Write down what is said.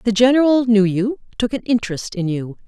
The general knew you, took an interest in you,